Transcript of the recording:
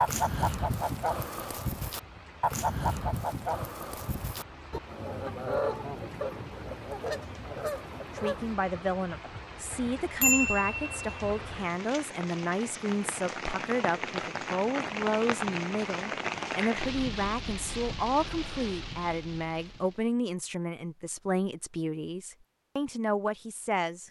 Shrieking by the villain of it. See the cunning brackets to hold candles and the nice green silk puckered up with a gold rose in the middle and the pretty rack and stool all complete, added Meg, opening the instrument and displaying its beauties. Trying to know what he says.